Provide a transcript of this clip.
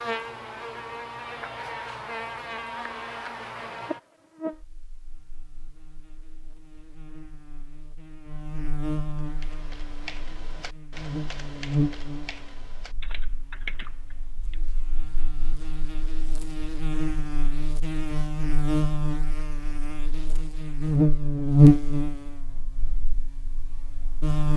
(no speech)